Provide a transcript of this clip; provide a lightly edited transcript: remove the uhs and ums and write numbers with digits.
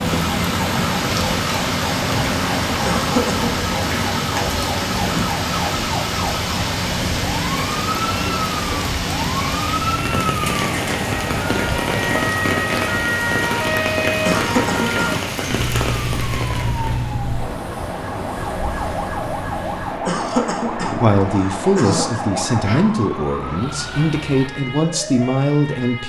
While the fullness of the sentimental organs indicate at once the mild and